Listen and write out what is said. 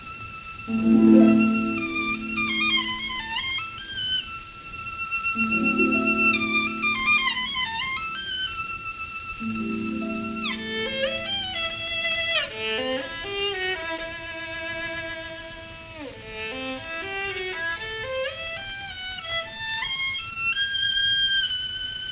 (no speech)